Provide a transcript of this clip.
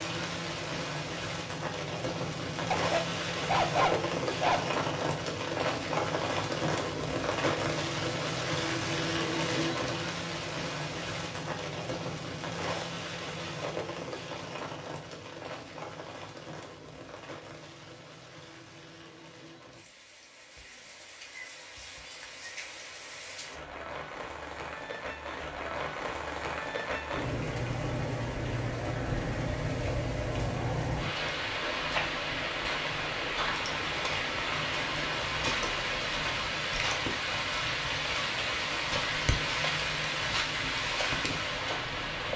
(no speech)